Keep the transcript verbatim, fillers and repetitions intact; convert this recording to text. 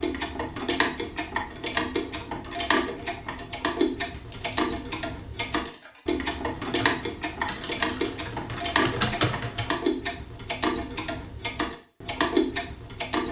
(no speech)